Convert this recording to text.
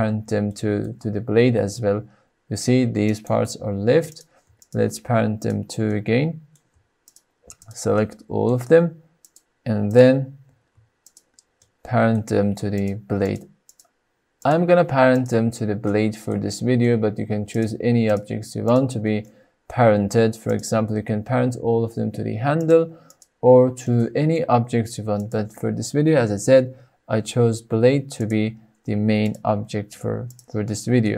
parent them to the blade as well. You see these parts are left. Let's parent them to again. Select all of them and then parent them to the blade. I'm gonna parent them to the blade for this video, but you can choose any objects you want to be parented. For example, you can parent all of them to the handle or to any objects you want, but for this video, as I said, I chose blade to be the main object for this video.